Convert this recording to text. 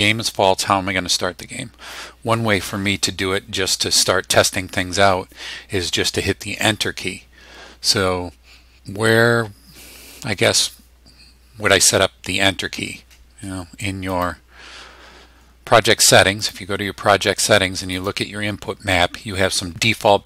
game is false, how am I going to start the game? One way for me to do it, just to start testing things out, is just to hit the enter key. So where, I guess, would I set up the enter key? In your project settings, if you go to your project settings and you look at your input map, you have some default